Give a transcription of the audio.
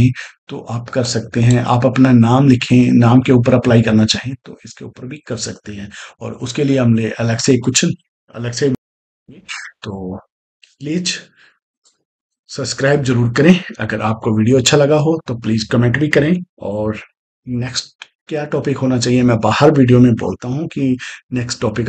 तो आप कर सकते हैं। आप अपना नाम लिखें, नाम के ऊपर अप्लाई करना चाहें तो इसके ऊपर भी कर सकते हैं, और उसके लिए हमने अलग से तो प्लीज सब्सक्राइब जरूर करें। अगर आपको वीडियो अच्छा लगा हो तो प्लीज कमेंट भी करें, और नेक्स्ट क्या टॉपिक होना चाहिए मैं बाहर वीडियो में बोलता हूँ कि नेक्स्ट टॉपिक